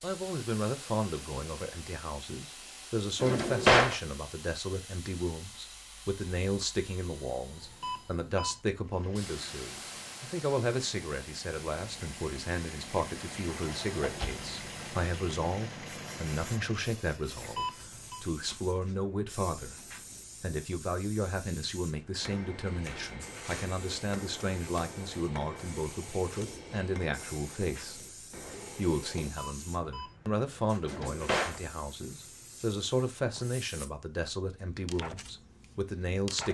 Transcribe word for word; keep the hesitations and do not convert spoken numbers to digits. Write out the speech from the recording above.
I've always been rather fond of going over empty houses. There's a sort of fascination about the desolate, empty rooms, with the nails sticking in the walls, and the dust thick upon the windowsills. I think I will have a cigarette, he said at last, and put his hand in his pocket to feel for the cigarette case. I have resolved, and nothing shall shake that resolve, to explore no whit farther. And if you value your happiness, you will make the same determination. I can understand the strange likeness you remarked in both the portrait and in the actual face. You will have seen Helen's mother. I'm rather fond of going over empty houses. There's a sort of fascination about the desolate, empty rooms, with the nails sticking